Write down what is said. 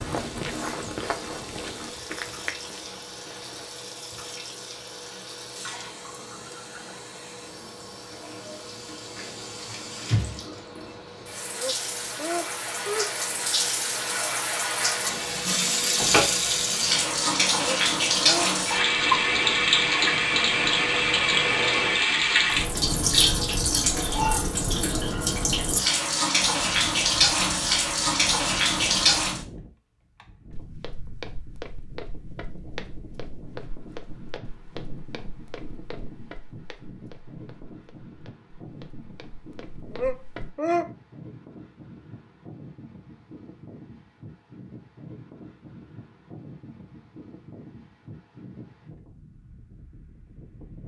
(no speech)